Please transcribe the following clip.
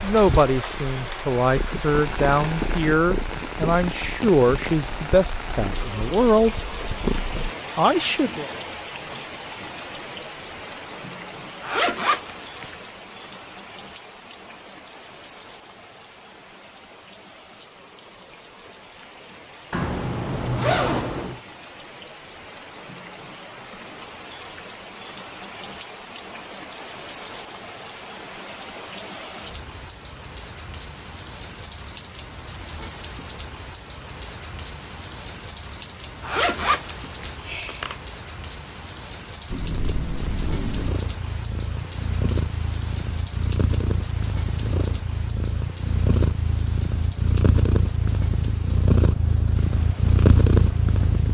Nobody seems to like her down here, and I'm sure she's the best cat in the world. I should...